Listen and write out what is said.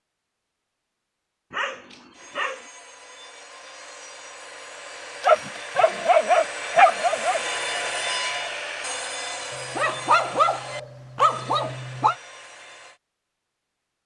(no speech)